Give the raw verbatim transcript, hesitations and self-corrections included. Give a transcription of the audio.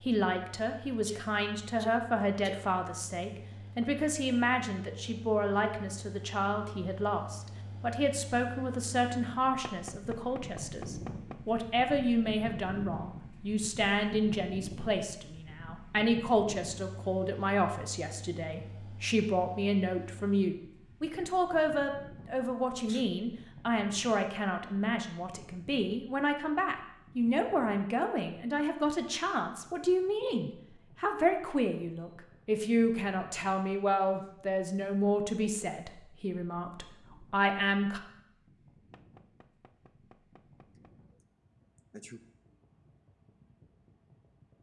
He liked her, he was kind to her for her dead father's sake, and because he imagined that she bore a likeness to the child he had lost, but he had spoken with a certain harshness of the Colchesters. Whatever you may have done wrong, you stand in Jenny's place to me now. Annie Colchester called at my office yesterday. She brought me a note from you. We can talk over, over what you mean. I am sure I cannot imagine what it can be when I come back. You know where I'm going, and I have got a chance. What do you mean? How very queer you look. If you cannot tell me, well, there's no more to be said, he remarked. I am... That you...